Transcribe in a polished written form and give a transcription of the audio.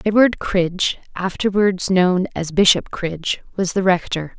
Edward Cridge, afterwards known as Bishop Cridge, was the rector.